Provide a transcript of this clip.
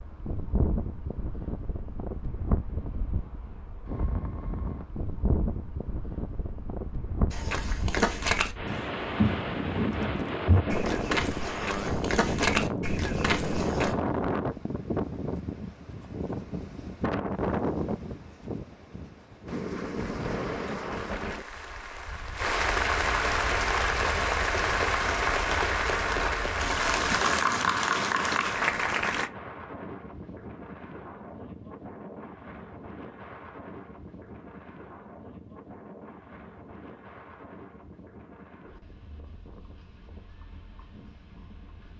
(no speech)